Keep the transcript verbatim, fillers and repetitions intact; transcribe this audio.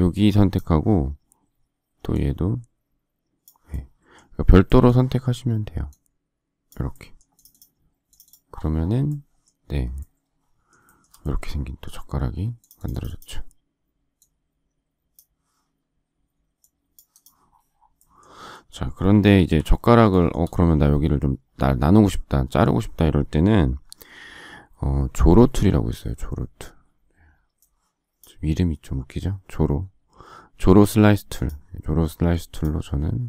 여기 선택하고 또 얘도 네. 별도로 선택하시면 돼요. 이렇게. 그러면은 네 이렇게 생긴 또 젓가락이 만들어졌죠. 자, 그런데 이제 젓가락을 어 그러면 나 여기를 좀 나, 나누고 싶다, 자르고 싶다 이럴 때는 어 조로 툴이라고 있어요. 조로 툴. 이름이 좀 웃기죠? 조로. 조로 슬라이스 툴. 조로 슬라이스 툴로 저는